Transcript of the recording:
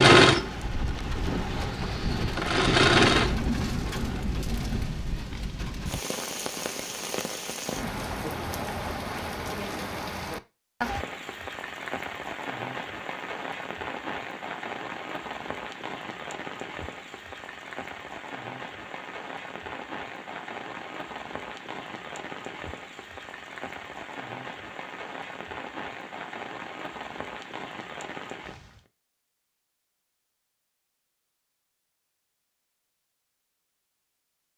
(no speech)